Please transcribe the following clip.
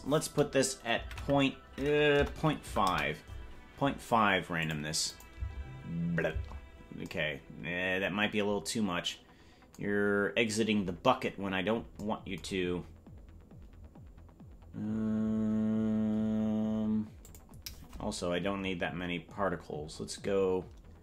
let's put this at 0.5 randomness. Okay, that might be a little too much. You're exiting the bucket when I don't want you to. Also, I don't need that many particles. Let's go